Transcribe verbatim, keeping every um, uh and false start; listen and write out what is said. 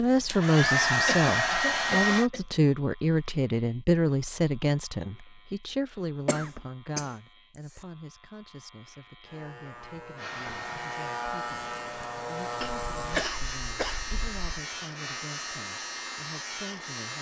As for Moses himself, while the multitude were irritated and bitterly set against him, he cheerfully relied upon God and upon his consciousness of the care he had taken of his own people. And he came to the midst of them, even while they clamored against him, and had strangely